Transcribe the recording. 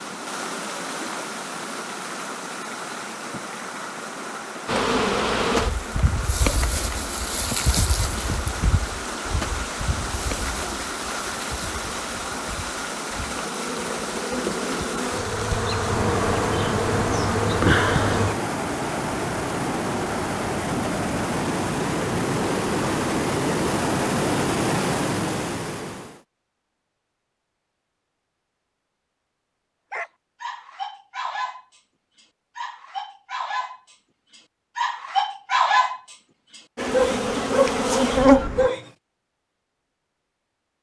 (no speech)